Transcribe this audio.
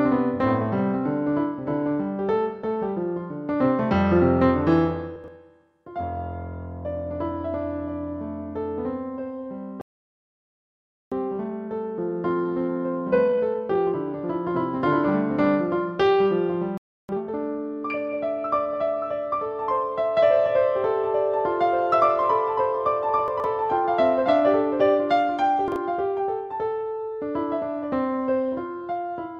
(no speech)